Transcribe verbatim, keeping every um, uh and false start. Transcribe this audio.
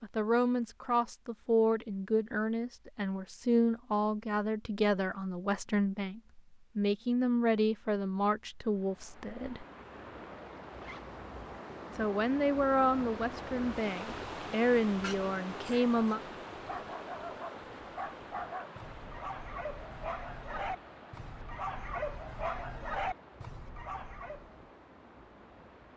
But the Romans crossed the ford in good earnest, and were soon all gathered together on the western bank, making them ready for the march to Wulfstead. So when they were on the western bank, Arinbjorn came among